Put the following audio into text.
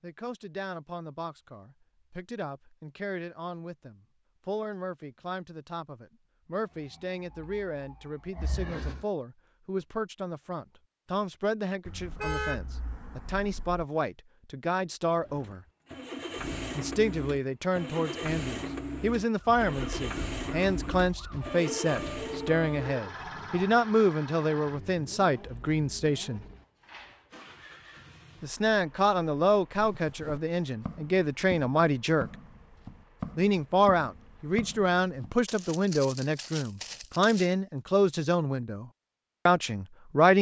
They coasted down upon the box car, picked it up, and carried it on with them. Fuller and Murphy climbed to the top of it, Murphy staying at the rear end to repeat the signal to Fuller, who was perched on the front. Tom spread the handkerchief on the fence, a tiny spot of white, to guide Star over. Instinctively, they turned towards Andrews. He was in the fireman's seat, hands clenched and face set, staring ahead. He did not move until they were within sight of Green Station. The snag caught on the low cowcatcher of the engine and gave the train a mighty jerk. Leaning far out, he reached around and pushed up the window of the next room, climbed in and closed his own window. Crouching, riding